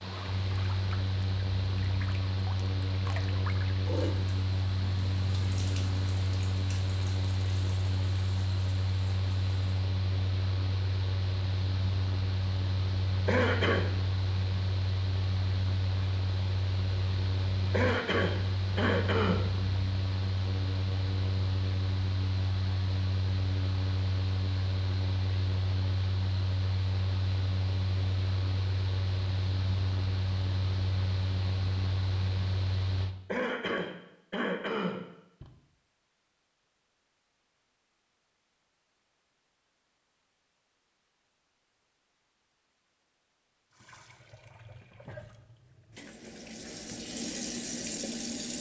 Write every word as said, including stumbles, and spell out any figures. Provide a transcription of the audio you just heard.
(no speech)